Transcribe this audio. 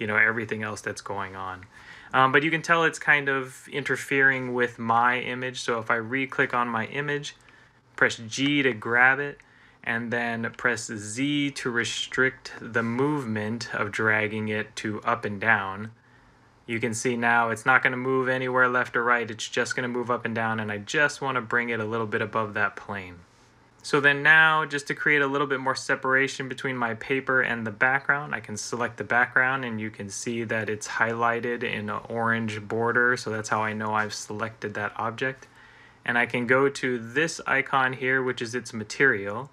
everything else that's going on. But you can tell it's kind of interfering with my image. So if I re-click on my image, press G to grab it, and then press Z to restrict the movement of dragging it to up and down, you can see now it's not going to move anywhere left or right. It's just going to move up and down, and I just want to bring it a little bit above that plane. So then now, just to create a little bit more separation between my paper and the background, I can select the background, and you can see that it's highlighted in an orange border, so that's how I know I've selected that object. And I can go to this icon here, which is its material,